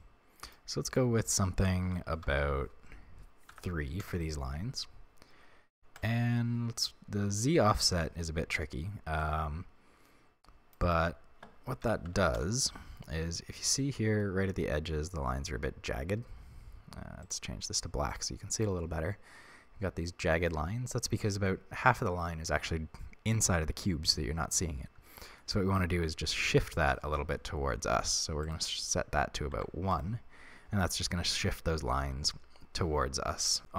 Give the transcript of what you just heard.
So let's go with something about 3 for these lines. And the Z offset is a bit tricky, but what that does is, if you see here right at the edges, the lines are a bit jagged. Let's change this to black so you can see it a little better. You've got these jagged lines. That's because about half of the line is actually inside of the cube so that you're not seeing it. So what we want to do is just shift that a little bit towards us. So we're going to set that to about 1, and that's just going to shift those lines towards us